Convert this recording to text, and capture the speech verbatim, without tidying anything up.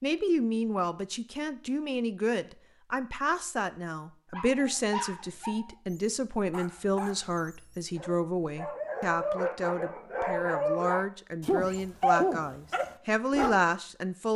Maybe you mean well, but you can't do me any good. I'm past that now. A bitter sense of defeat and disappointment filled his heart as he drove away. Cap looked out a pair of large and brilliant black eyes, heavily lashed and full